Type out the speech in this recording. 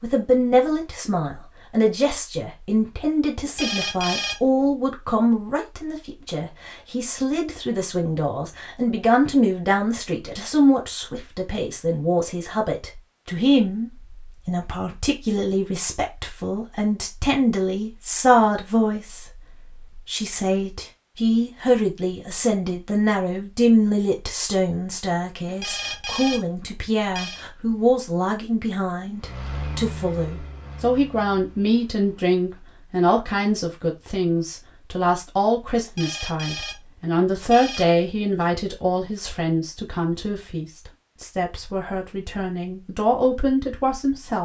with a benevolent smile and a gesture intended to signify all would come right in the future, he slid through the swing doors and began to move down the street at a somewhat swifter pace than was his habit. To him, in a particularly respectful and tenderly sad voice, she said. He hurriedly ascended the narrow, dimly lit stone staircase, calling to Pierre, who was lagging behind, to follow. So he ground meat and drink and all kinds of good things to last all Christmastide, and on the third day he invited all his friends to come to a feast. Steps were heard returning. The door opened. It was himself.